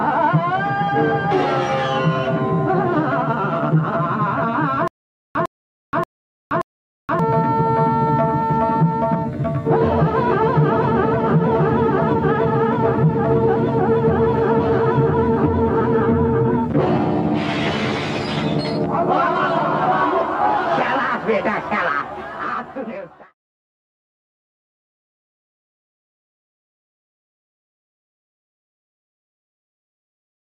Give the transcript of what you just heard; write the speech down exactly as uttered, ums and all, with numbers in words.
(no speech)